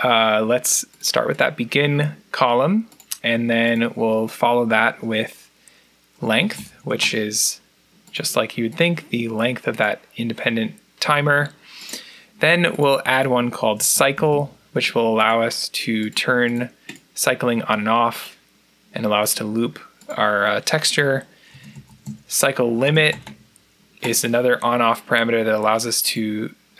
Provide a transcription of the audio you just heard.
let's start with that begin column, and then we'll follow that with length, which is just like you would think, the length of that independent timer. Then we'll add one called cycle, which will allow us to turn cycling on and off and allow us to loop our texture. Cycle limit is another on-off parameter that allows us to